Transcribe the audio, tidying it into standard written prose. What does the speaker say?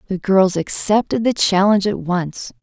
The girls accepted the challenge at once.